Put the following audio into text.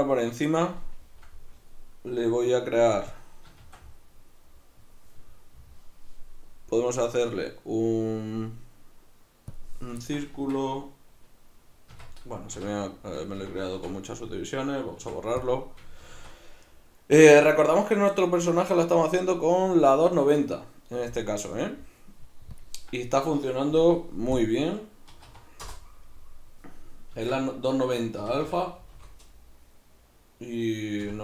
Por encima le voy a crear, podemos hacerle un círculo. Bueno, me lo he creado con muchas subdivisiones, vamos a borrarlo. Recordamos que nuestro personaje lo estamos haciendo con la 290 en este caso, y está funcionando muy bien. Es la 290 alfa y